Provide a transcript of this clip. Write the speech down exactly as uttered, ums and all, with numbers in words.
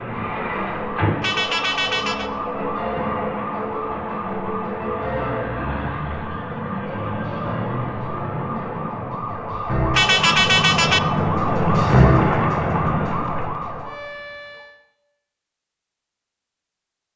(no speech)